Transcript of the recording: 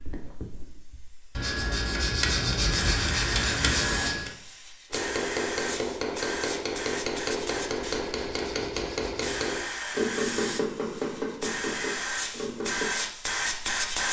(no speech)